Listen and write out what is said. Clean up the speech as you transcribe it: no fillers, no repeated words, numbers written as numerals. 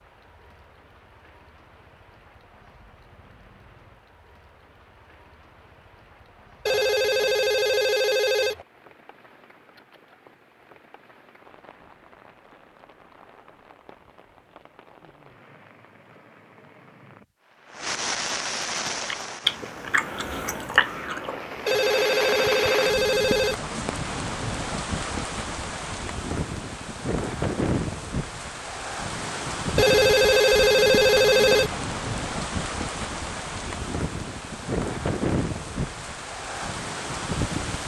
(no speech)